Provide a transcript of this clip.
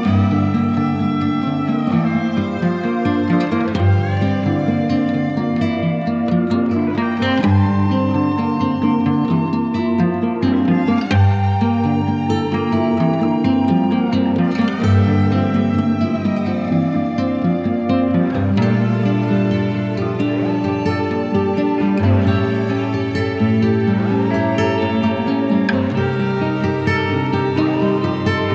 (no speech)